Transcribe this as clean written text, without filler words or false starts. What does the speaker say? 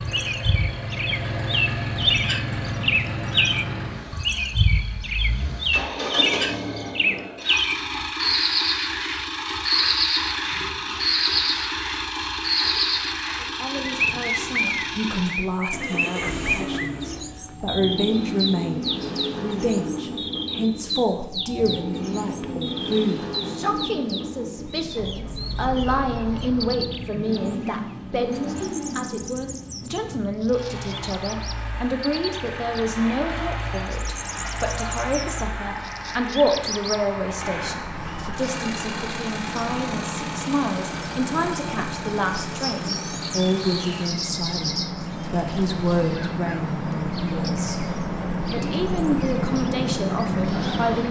On the East Parasite, you can blast my other passions, but revenge remains. Revenge, henceforth dearer than light or food. Shocking suspicions are lying in wait for me in that bedroom, as it were. The gentlemen looked at each other and agreed that there was no help for it but to hurry for supper and walk to the railway station, a distance of between 5 and 6 miles, in time to catch the last train. All was again silent, but his words rang in my ears. But even the accommodation offered by the